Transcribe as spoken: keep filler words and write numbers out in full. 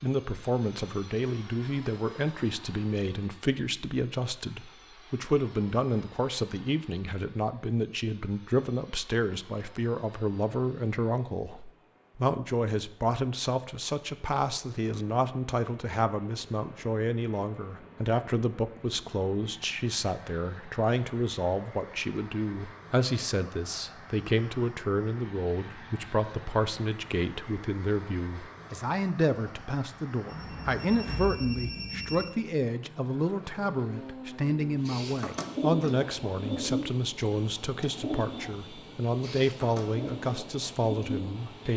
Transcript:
In the performance of her daily duty there were entries to be made and figures to be adjusted, which would have been done in the course of the evening had it not been that she had been driven upstairs by fear of her lover and her uncle. Mountjoy has brought himself to such a pass that he is not entitled to have a Miss Mountjoy any longer, and after the book was closed she sat there, trying to resolve what she would do. As he said this, they came to a turn in the road which brought the parsonage gate within their view. As I endeavored to pass the door, I inadvertently struck the edge of a little tabaret standing in my way. On the next morning Septimus Jones took his departure, and on the day following Augustus followed him.